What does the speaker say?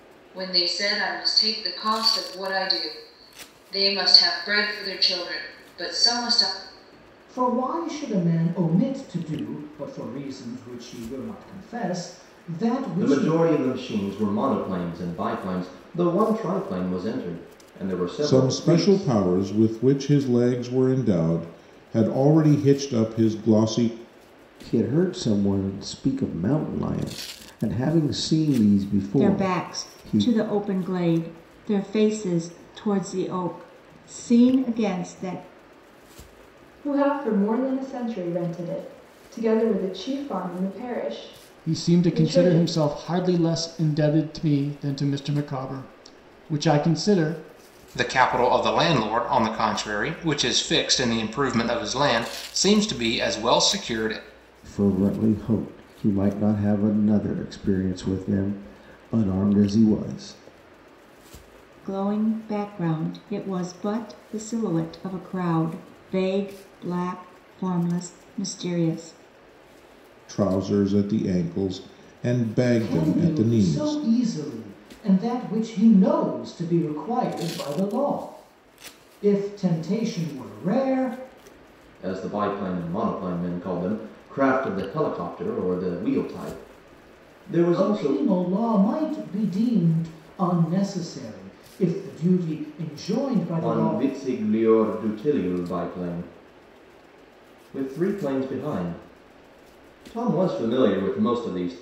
when they said I must take the cost of what I do. They must have bread for their children, but so must I. For why should a man omit to do, but for reasons which he will not confess, that which... The majority of the machines were monoplanes and biplanes, though one triplane was entered, and there were several... Some special powers with which his legs were endowed had already hitched up his glossy... He had heard someone speak of mountain lions, and having seen these before... Their backs to the open glade, their faces towards the oak, seen against that... Who have for more than a century rented it, together with the chief farm in the parish. He seemed to consider himself hardly less indebted to me than to Mr. Micawber, which I consider... The capital of the landlord, on the contrary, which is fixed in the improvement of his land, seems to be as well secured... Fervently hoped he might not have another experience with them, unarmed as he was. Glowing background, it was but the silhouette of a crowd, vague, black, formless, mysterious. Trousers at the ankles and bag them at the knees. So easily, and that which he knows to be required by the law. If temptation were rare, as the biplane and monoplane men called them, craft of the helicopter or the wheel type, there was also... A penal law might be deemed unnecessary if the duty enjoined by the law... On Vitziglior Dutiliul biplane, with 3 planes behind. Tom was familiar with most of these